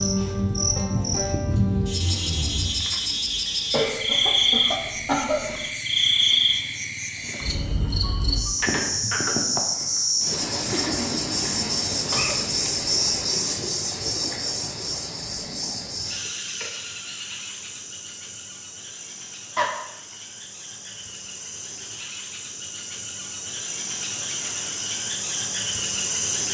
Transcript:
(no speech)